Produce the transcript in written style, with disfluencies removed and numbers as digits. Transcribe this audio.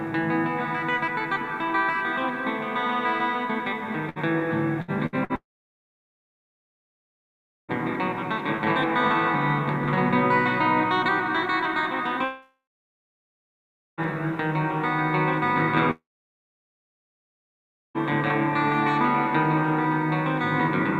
(no speech)